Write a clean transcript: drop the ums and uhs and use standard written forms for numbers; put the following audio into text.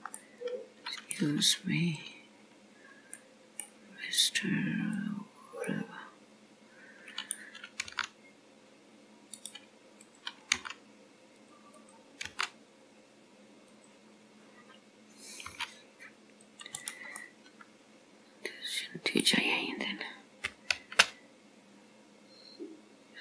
Excuse me, Mr. whatever. Shouldn't teach ainda.